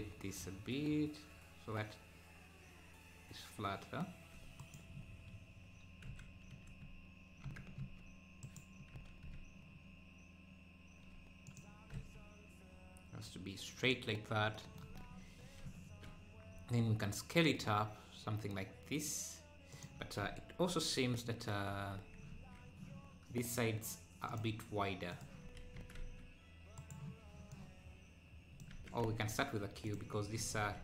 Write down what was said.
this a bit so that it's flatter. It has to be straight like that. Then we can scale it up, something like this. But it also seems that these sides are a bit wider. Or we can start with a Q because this